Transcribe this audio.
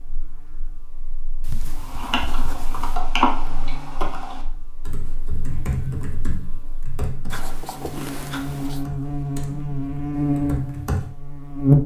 (no speech)